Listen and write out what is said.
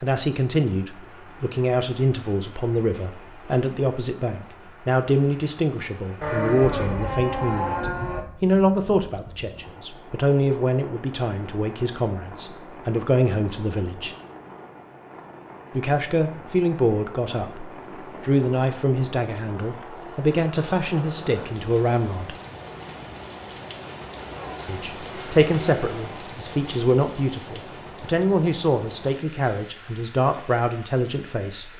And as he continued, looking out at intervals upon the river and at the opposite bank, now dimly distinguishable from the water in the faint moonlight, he no longer thought about the Chechens, but only of when it would be time to wake his comrades, and of going home to the village. Lukashka, feeling bored, got up, drew the knife from his dagger handle, and began to fashion his stick into a ramrod. Taken separately, his features were not beautiful, but anyone who saw his stately carriage and his dark-browed, intelligent face